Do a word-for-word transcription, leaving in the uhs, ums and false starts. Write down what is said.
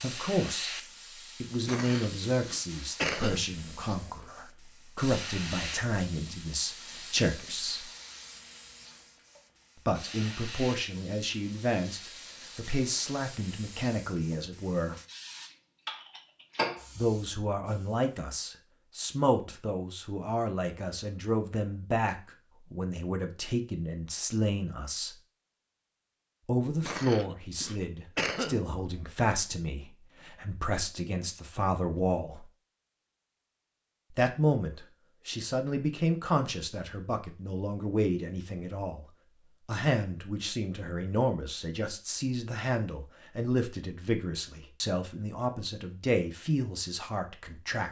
Of course, it was the name of Xerxes, the Persian conqueror, corrupted by time into this Cherkis. But in proportion as she advanced, her pace slackened mechanically, as it were. Those who are unlike us smote those who are like us and drove them back when they would have taken and slain us. Over the floor he slid, still holding fast to me, and pressed against the farther wall. That moment she suddenly became conscious that her bucket no longer weighed anything at all. A hand, which seemed to her enormous, had just seized the handle and lifted it vigorously. Self in the opposite of day feels his heart contract.